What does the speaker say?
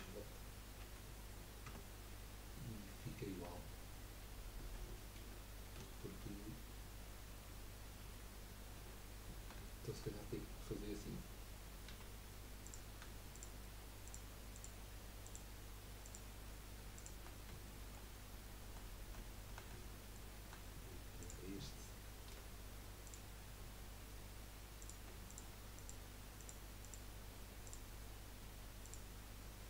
fica igual, porque então se calhar tenho que fazer assim.